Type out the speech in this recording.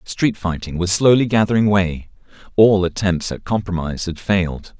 Street fighting was slowly gathering way. All attempts at compromise had failed.